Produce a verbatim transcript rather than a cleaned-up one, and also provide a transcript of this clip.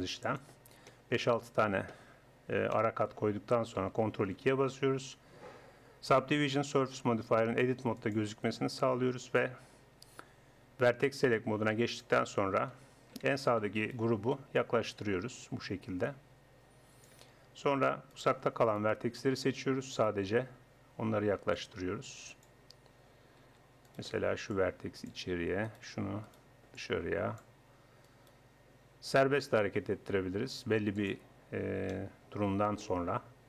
işlem. beş altı tane e, ara kat koyduktan sonra kontrol ikiye basıyoruz. Subdivision Surface Modifier'ın Edit modda gözükmesini sağlıyoruz ve Vertex Select moduna geçtikten sonra en sağdaki grubu yaklaştırıyoruz bu şekilde. Sonra uzakta kalan vertexleri seçiyoruz. Sadece onları yaklaştırıyoruz. Mesela şu vertex içeriye, şunu dışarıya. Serbest hareket ettirebiliriz belli bir e, durumdan sonra.